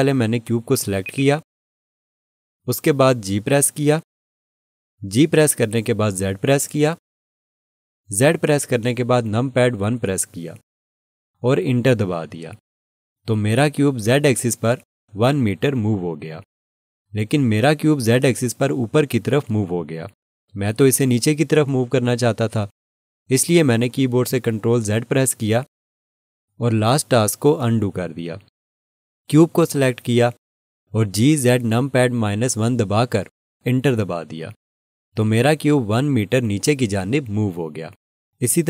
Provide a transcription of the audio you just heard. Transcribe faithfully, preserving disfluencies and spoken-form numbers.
पहले मैंने क्यूब को सिलेक्ट किया, उसके बाद जी प्रेस किया, जी प्रेस करने के बाद जेड प्रेस किया, जेड प्रेस करने के बाद नमपैड वन प्रेस किया और इंटर दबा दिया। तो मेरा क्यूब जेड एक्सिस पर वन मीटर मूव हो गया, लेकिन मेरा क्यूब जेड एक्सिस पर ऊपर की तरफ मूव हो गया। मैं तो इसे नीचे की तरफ मूव करना चाहता था, इसलिए मैंने कीबोर्ड से कंट्रोल जेड प्रेस किया और लास्ट टास्क को अनडू कर दिया। क्यूब को सिलेक्ट किया और जी जेड नमपैड माइनस वन दबाकर इंटर दबा दिया। तो मेरा क्यूब वन मीटर नीचे की जानिब मूव हो गया। इसी